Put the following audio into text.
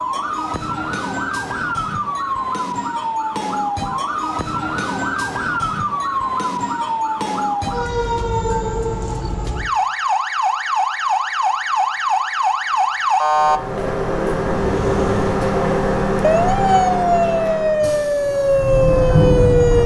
(no speech)